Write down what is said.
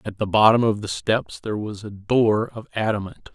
At the bottom of the steps there was a door of adamant.